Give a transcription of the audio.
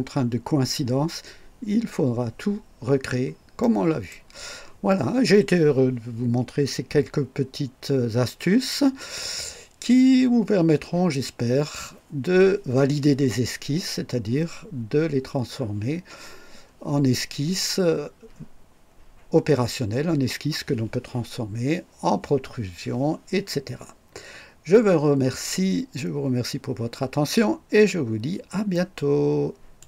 contrainte de coïncidence, il faudra tout recréer comme on l'a vu. Voilà, j'ai été heureux de vous montrer ces quelques petites astuces qui vous permettront, j'espère, de valider des esquisses, c'est-à-dire de les transformer en esquisses opérationnelles, en esquisses que l'on peut transformer en protrusion, etc. Je vous remercie pour votre attention et je vous dis à bientôt.